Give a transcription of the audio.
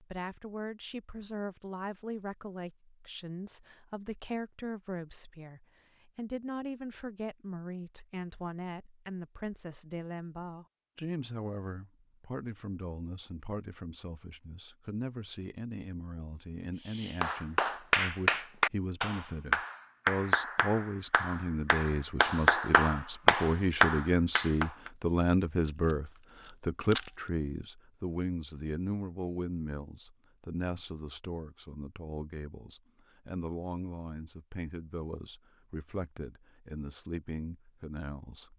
but afterwards she preserved lively recollections of the character of Robespierre, and did not even forget Marie Antoinette and the Princess de Lamballe. James, however, partly from dullness and partly from selfishness, could never see any immorality in any action of which he was benefited. He was always counting the days which must elapse before he should again see the land of his birth, the clipped trees, the wings of the innumerable windmills, the nests of the storks on the tall gables, and the long lines of painted villas reflected in the sleeping canals.